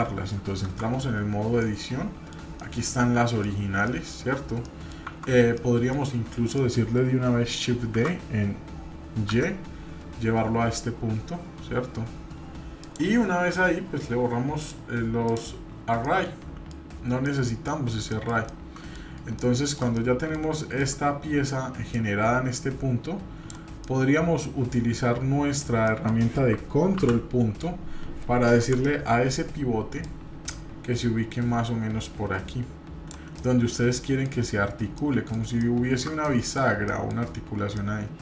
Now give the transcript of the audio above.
Entonces entramos en el modo edición. Aquí están las originales, ¿cierto? Podríamos incluso decirle de una vez Shift D en Y, llevarlo a este punto, ¿cierto? Y una vez ahí, pues le borramos los array. No necesitamos ese array. Entonces cuando ya tenemos esta pieza generada en este punto, podríamos utilizar nuestra herramienta de control punto para decirle a ese pivote que se ubique más o menos por aquí, donde ustedes quieren que se articule, como si hubiese una bisagra o una articulación ahí.